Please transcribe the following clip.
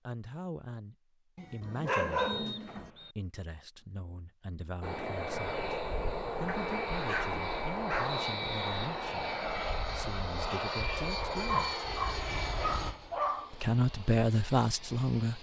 and how an imaginary interest known and devoured for such, under the origin of any passion or emotion, seems difficult to explain. Cannot bear the fasts longer.